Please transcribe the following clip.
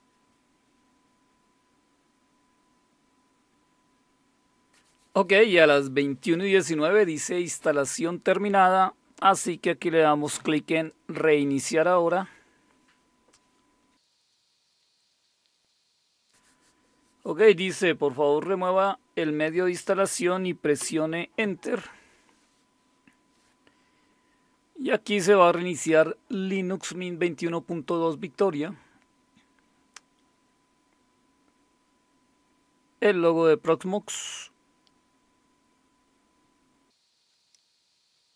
Ok, y a las 21:19 dice instalación terminada, así que aquí le damos clic en reiniciar ahora. Ok, dice por favor remueva el medio de instalación y presione Enter. Y aquí se va a reiniciar Linux Mint 21.2 Victoria. El logo de Proxmox.